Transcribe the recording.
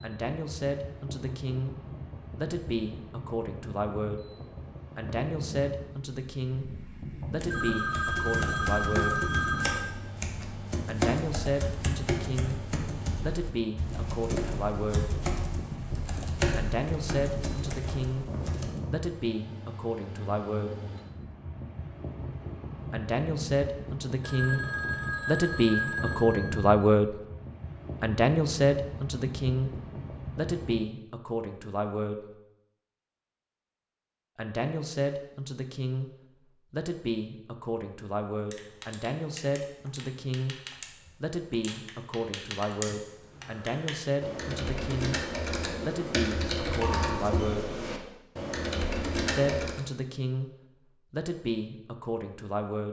And Daniel said unto the king, Let it be according to thy word. And Daniel said unto the king, Let it be according to thy word. And Daniel said unto the king, Let it be according to thy word. And Daniel said unto the king, Let it be according to thy word. And Daniel said unto the king, Let it be according to thy word. And Daniel said unto the king, Let it be according to thy word. And Daniel said unto the king, Let it be according to thy word. And Daniel said unto the king, Let it be according to thy word. And Daniel said unto the king, Let it be according to thy word. Said unto the king, Let it be according to thy word.